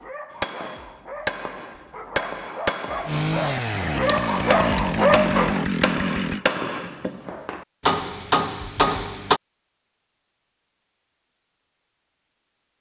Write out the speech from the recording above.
(no speech)